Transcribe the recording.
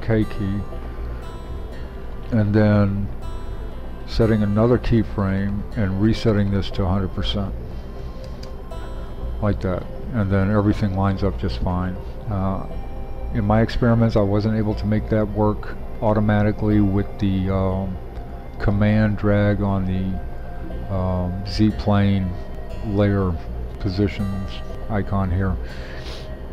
K key, and then setting another keyframe and resetting this to 100%, like that, and then everything lines up just fine. In my experiments, I wasn't able to make that work automatically with the command drag on the Z-plane layer positions icon here.